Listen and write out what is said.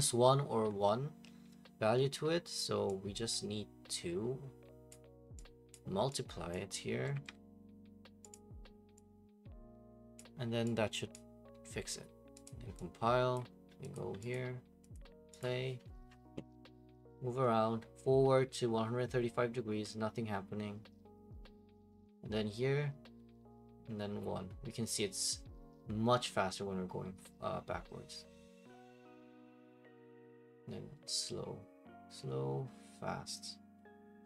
1 or 1 value to it, so we just need to multiply it here, and then that should fix it. And compile, we go here, play, move around, forward to 135 degrees, nothing happening, and then here, and then 1. We can see it's much faster when we're going backwards. And then slow, fast.